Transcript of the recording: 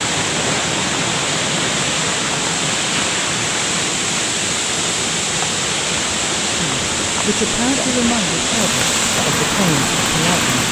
which apparently reminded Herbert of the claims of Pelagian.